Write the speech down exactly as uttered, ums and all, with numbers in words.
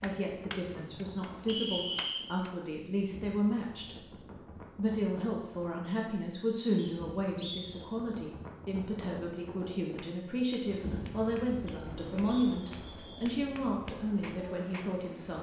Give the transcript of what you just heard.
As yet the difference was not visible. Outwardly at least they were matched. But ill health or unhappiness would soon do away with this equality. Imperturbably good-humoured and appreciative while they went the round of the monument, and she remarked only that when he thought himself